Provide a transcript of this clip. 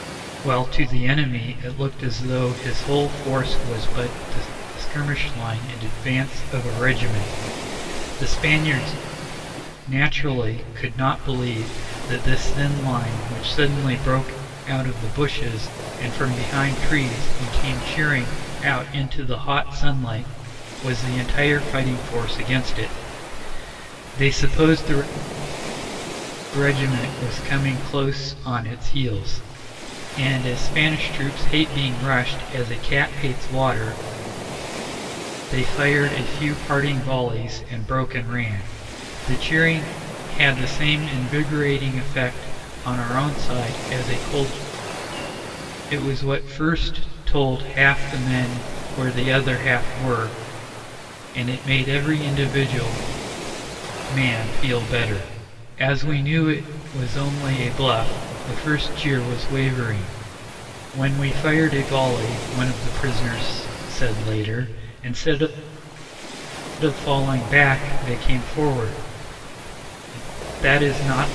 while to the enemy it looked as though his whole force was but the skirmish line in advance of a regiment. The Spaniards naturally could not believe that this thin line, which suddenly broke out of the bushes and from behind trees and came cheering out into the hot sunlight, was the entire fighting force against it. They supposed the regiment was coming close on its heels, and as Spanish troops hate being rushed as a cat hates water, they fired a few parting volleys and broke and ran. The cheering had the same invigorating effect on our own side as a cold. It was what first told half the men where the other half were, and it made every individual man feel better. As we knew it was only a bluff, the first cheer was wavering. When we fired a volley, one of the prisoners said later, instead of falling back, they came forward. That is not